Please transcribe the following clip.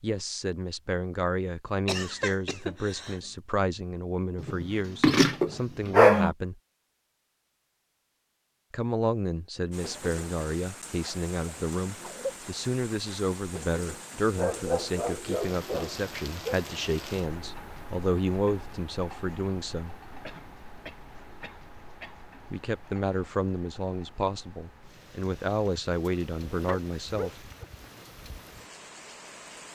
"Yes," said Miss Berengaria, climbing the stairs with a briskness surprising in a woman of her years. "Something will happen." "Come along then," said Miss Berengaria, hastening out of the room. "The sooner this is over, the better." Durham, for the sake of keeping up the deception, had to shake hands, although he loathed himself for doing so. We kept the matter from them as long as possible, and with Alice I waited on Bernard myself.